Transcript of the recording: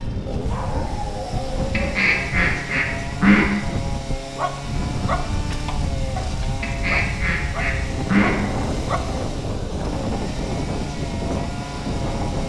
(no speech)